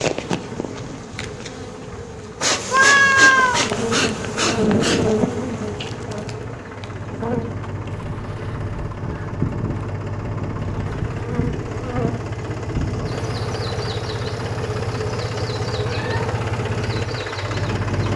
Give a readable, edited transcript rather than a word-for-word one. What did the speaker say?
(no speech)